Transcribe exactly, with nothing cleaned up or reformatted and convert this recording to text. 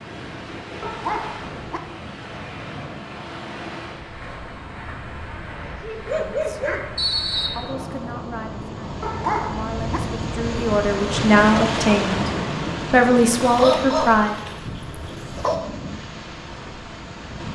Others could not ride with her. Marlins withdrew the order which now obtained. Beverly swallowed her pride.